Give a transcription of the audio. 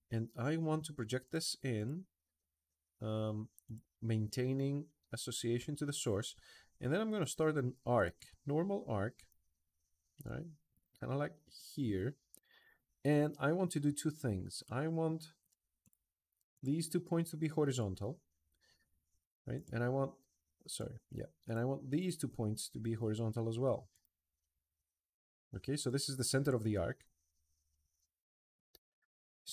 And I want to project this in, maintaining association to the source. And then I'm going to start an arc, normal arc, all right, kind of like here. And I want to do two things. I want these 2 points to be horizontal, right? And I want, and I want these 2 points to be horizontal as well. Okay, so this is the center of the arc.